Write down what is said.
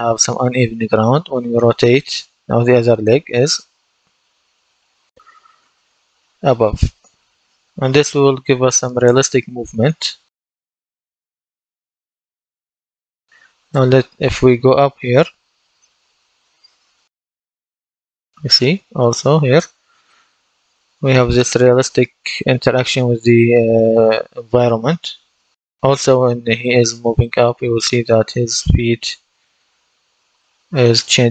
have some uneven ground when we rotate. Now the other leg is above, and this will give us some realistic movement. Now if we go up here, you see also here we have this realistic interaction with the environment. Also when he is moving up, you will see that his feet is changing